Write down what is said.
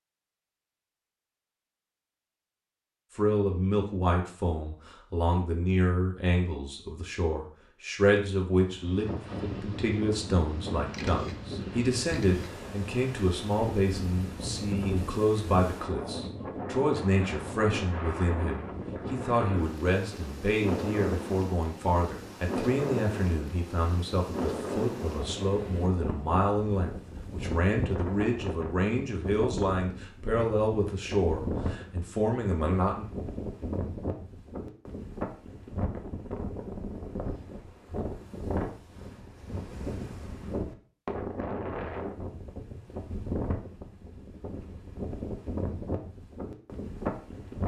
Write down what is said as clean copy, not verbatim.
Frill of milk-white foam along the nearer angles of the shore, shreds of which licked the contiguous stones like tongues. He descended and came to a small basin sea enclosed by the cliffs. Troy's nature freshened within him. He thought he would rest and bathe here before going farther. At 3 in the afternoon he found himself at the foot of a slope more than a mile in length, which ran to the ridge of a range of hills lying parallel with the shore and forming a monotonous